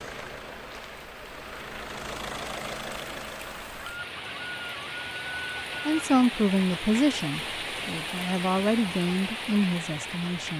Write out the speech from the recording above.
and so improving the position which I have already gained in his estimation.